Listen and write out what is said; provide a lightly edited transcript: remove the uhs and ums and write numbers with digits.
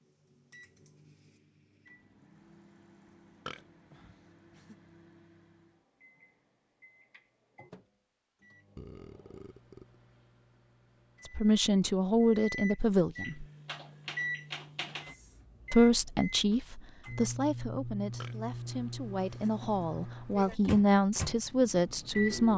Permission to hold it in the pavilion. First and chief, the slave who opened it left him to wait in the hall while he announced his visit to his master.